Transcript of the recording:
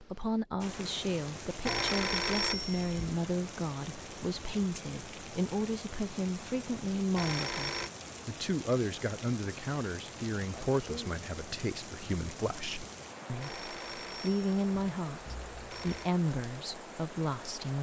Upon Arthur's shield the picture of the Blessed Mary, Mother of God, was painted in order to put him frequently in mind of her. The two others got under the counters, fearing Porthos might have a taste for human flesh, leaving in my heart the embers of lasting